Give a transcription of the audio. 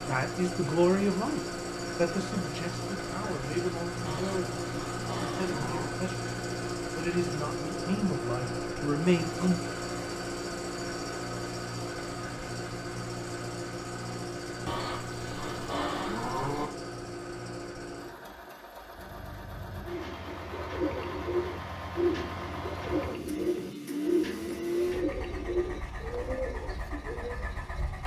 That is the glory of life. That the suggestive power may belong to the Lord instead of mere pleasure. But it is not the aim of life to remain unfit.